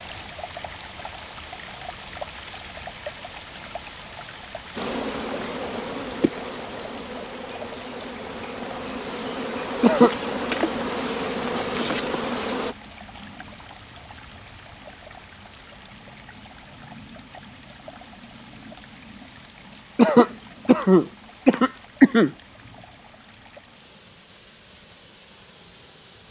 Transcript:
(no speech)